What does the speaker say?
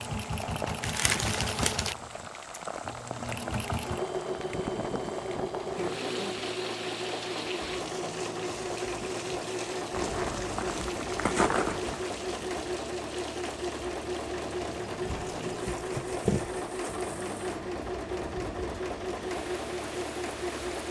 (no speech)